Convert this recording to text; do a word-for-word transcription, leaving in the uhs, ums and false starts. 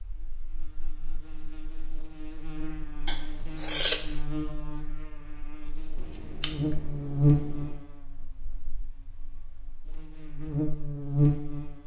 (no speech)